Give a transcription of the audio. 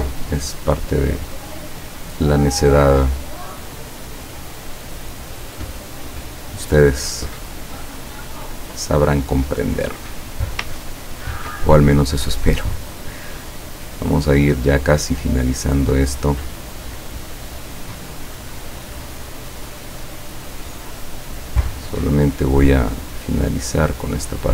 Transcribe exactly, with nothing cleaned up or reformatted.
es parte de la necedad. Ustedes sabrán comprender, o al menos eso espero. Vamos a ir ya casi finalizando esto. Solamente voy a finalizar con esta parte.